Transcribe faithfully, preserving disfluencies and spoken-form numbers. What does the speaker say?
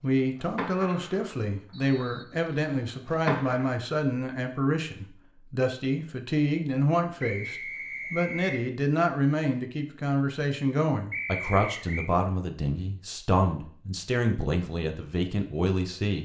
We talked a little stiffly. They were evidently surprised by my sudden apparition, dusty, fatigued, and white-faced. But Nettie did not remain to keep the conversation going. I crouched in the bottom of the dinghy, stunned and staring blankly at the vacant, oily sea.